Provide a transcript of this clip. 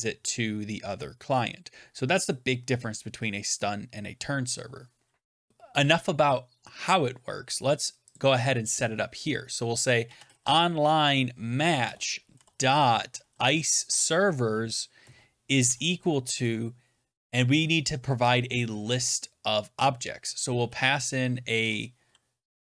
it to the other client. So that's the big difference between a stun and a turn server. Enough about how it works. Let's go ahead and set it up here. So we'll say online match dot ICE servers is equal to, and we need to provide a list of objects. So we'll pass in a